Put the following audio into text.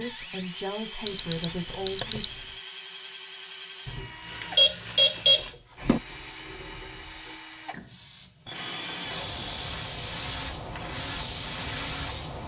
and jealous hatred of his old people.